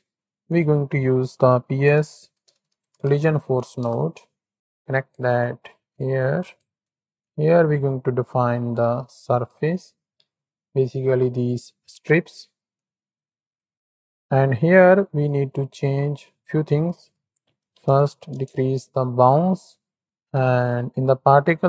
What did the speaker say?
we're going to use the PS collision force node. Connect that here. Here we're going to define the surface, basically these strips, and here we need to change few things. First, decrease the bounce, and in the particle